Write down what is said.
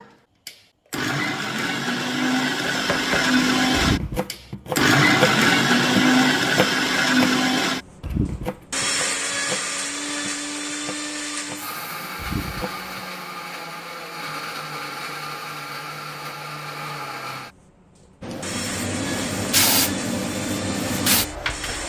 (no speech)